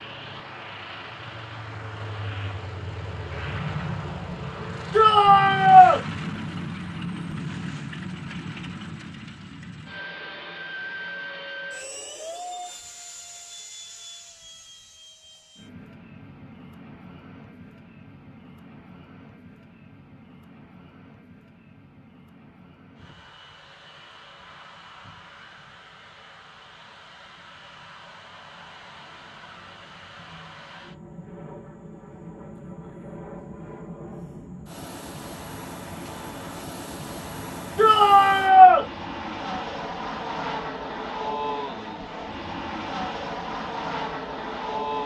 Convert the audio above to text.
(no speech)